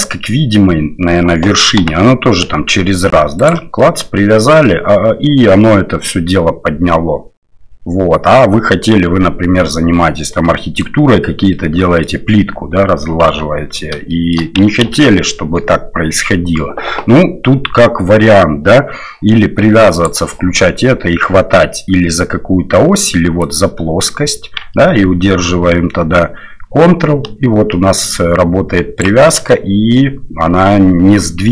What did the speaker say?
как видимый, наверное, вершине, оно тоже там через раз, да, клац, привязали, и оно это все дело подняло. Вот, а вы хотели, вы, например, занимаетесь там архитектурой, какие-то делаете плитку, да, разлаживаете, и не хотели, чтобы так происходило. Ну, тут как вариант, да, или привязываться, включать это и хватать или за какую-то ось, или вот за плоскость, да, и удерживаем тогда Ctrl, и вот у нас работает привязка, и она не сдвигается.